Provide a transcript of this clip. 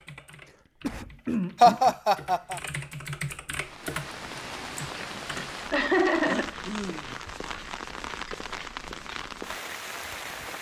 (no speech)